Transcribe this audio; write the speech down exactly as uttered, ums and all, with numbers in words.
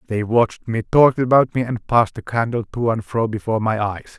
They watched me, talked about me, and passed the candle to and fro before my eyes.